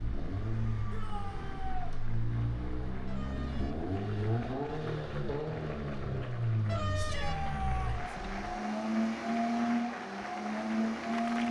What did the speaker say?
(no speech)